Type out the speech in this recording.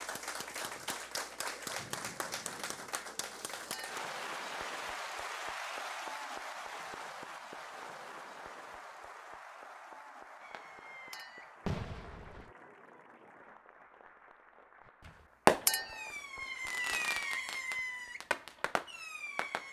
(no speech)